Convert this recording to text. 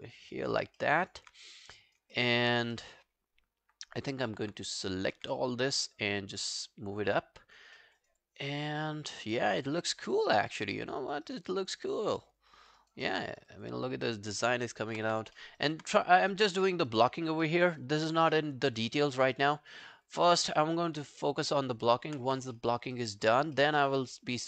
here like that. And I think I'm going to select all this and just move it up. And yeah, it looks cool actually. You know what? It looks cool. Yeah, I mean, look at this design is coming out. And I'm just doing the blocking over here. This is not in the details right now. First, I'm going to focus on the blocking. Once the blocking is done, then I will be